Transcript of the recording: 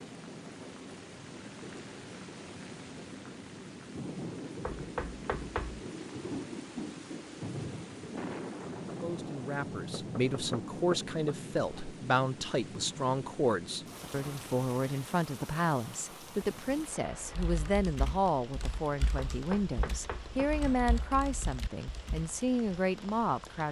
Enclosed in wrappers made of some coarse kind of felt, bound tight with strong cords. Forward in front of the palace, with the princess, who was then in the hall with the 24 windows, hearing a man cry something and seeing a great mob crowded